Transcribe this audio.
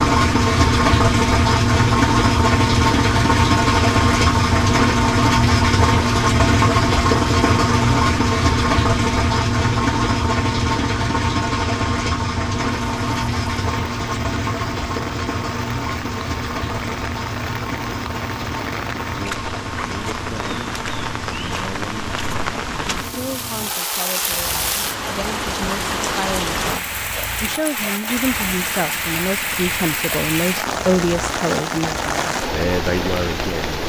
He showed him, even to himself, in the most contemptible and most odious colors in the world. There they were again,